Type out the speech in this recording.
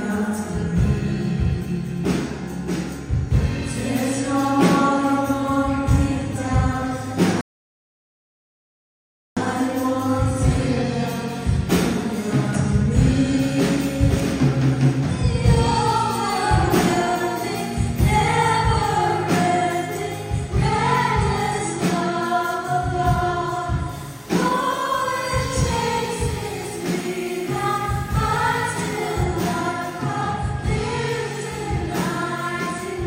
(no speech)